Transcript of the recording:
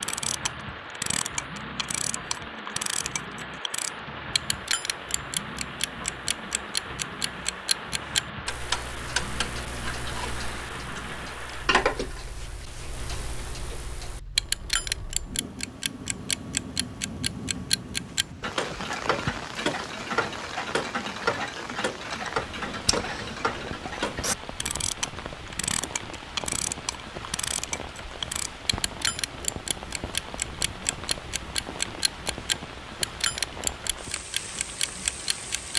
(no speech)